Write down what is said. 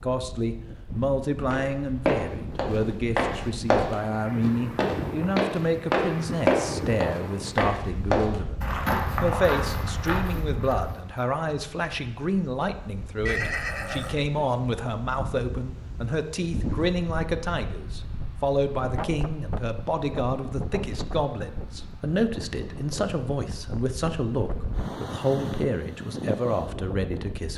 Costly, multiplying and varied were the gifts received by Irene, enough to make a princess stare with startling bewilderment. Her face streaming with blood and her eyes flashing green lightning through it, she came on with her mouth open and her teeth grinning like a tiger's, followed by the king and her bodyguard of the thickest goblins, and noticed it in such a voice and with such a look that the whole peerage was ever after ready to kiss